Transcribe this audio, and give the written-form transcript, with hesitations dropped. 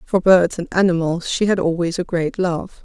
For birds and animals she had always a great love.